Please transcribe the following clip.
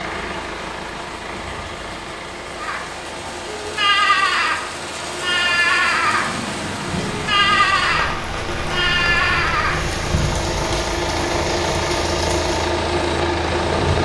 (no speech)